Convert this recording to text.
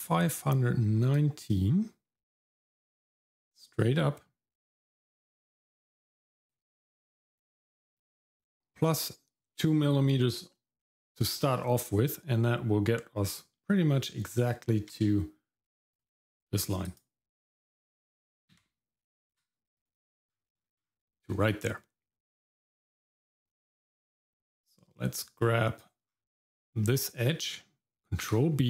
519 straight up plus 2 millimeters to start off with, and that will get us pretty much exactly to this line. To right there. So let's grab this edge, Control B,